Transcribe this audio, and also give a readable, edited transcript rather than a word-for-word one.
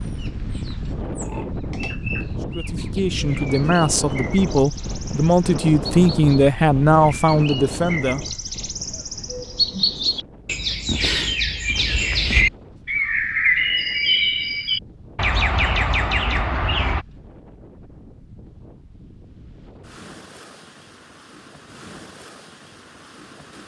Gratification to the mass of the people, the multitude thinking they had now found the defender.